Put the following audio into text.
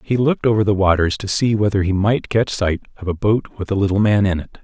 He looked over the waters to see whether he might catch sight of a boat with a little man in it.